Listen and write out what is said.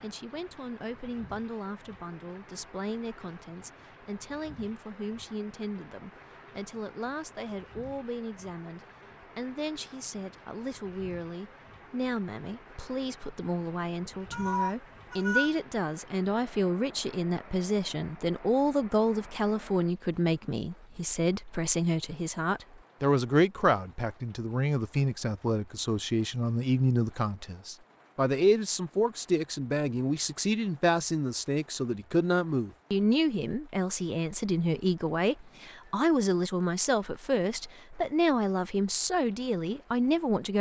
and she went on opening bundle after bundle, displaying their contents, and telling him for whom she intended them, until at last they had all been examined, and then she said, a little wearily, "Now, Mammy, please put them all away until tomorrow." "Indeed it does, and I feel richer in that possession than all the gold of California could make me," he said, pressing her to his heart. There was a great crowd packed into the ring of the Phoenix Athletic Association on the evening of the contest. By the aid of some forked sticks and bagging, we succeeded in fastening the snake so that he could not move. "You knew him," Elsie answered in her eager way. "I was a little myself at first, but now I love him so dearly I never want to go